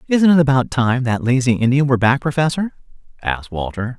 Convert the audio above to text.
"Isn't it about time that lazy Indian were back, Professor?" asked Walter.